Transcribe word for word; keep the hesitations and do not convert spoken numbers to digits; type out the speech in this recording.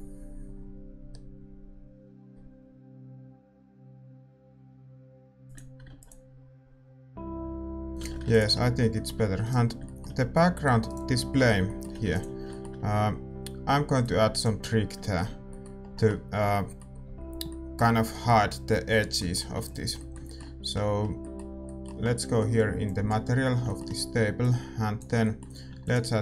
Yes, I think it's better. And the background display here, uh, I'm going to add some trick there to uh, kind of hide the edges of this. So let's go here in the material of this table, and then let's add